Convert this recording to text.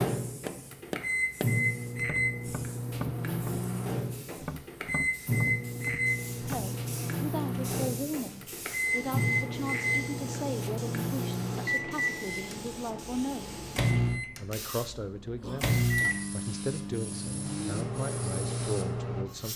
without us forewarning, without the chance even to say whether he wished such a cataclysm in his life or no. And I crossed over to examine, but instead of doing so, found my eyes drawn towards something